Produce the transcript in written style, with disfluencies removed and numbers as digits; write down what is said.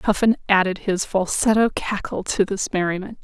Puffin added his falsetto cackle to this merriment.